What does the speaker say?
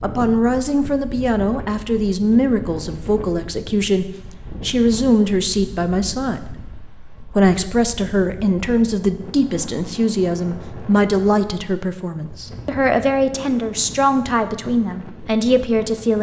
Upon rising from the piano after these miracles of vocal execution, she resumed her seat by my side. When I expressed to her, in terms of the deepest enthusiasm, my delight at her performance, her a very tender, strong tie between them, and he appeared to feel